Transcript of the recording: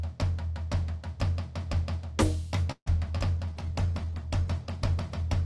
(no speech)